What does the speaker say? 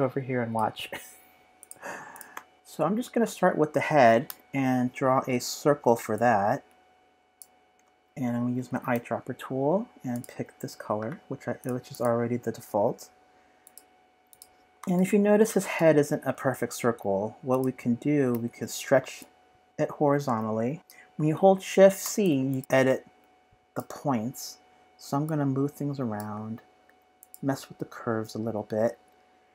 over here and watch. So I'm just going to start with the head and draw a circle for that. And I'm going to use my eyedropper tool and pick this color, which is already the default. And if you notice his head isn't a perfect circle, what we can do, we can stretch it horizontally. When you hold Shift-C, you edit the points. So I'm going to move things around, mess with the curves a little bit.